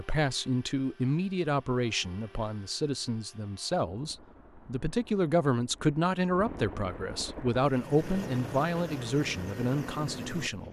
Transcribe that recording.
pass into immediate operation upon the citizens themselves, the particular governments could not interrupt their progress without an open and violent exertion of an unconstitutional